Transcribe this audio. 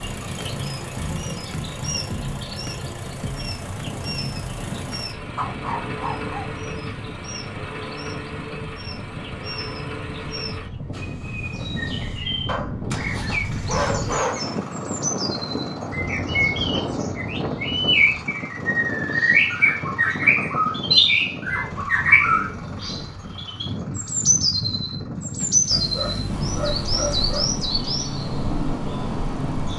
(no speech)